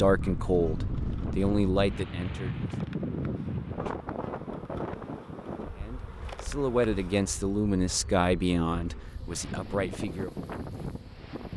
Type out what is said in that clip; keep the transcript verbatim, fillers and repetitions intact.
dark and cold. The only light that entered and silhouetted against the luminous sky beyond was the upright figure of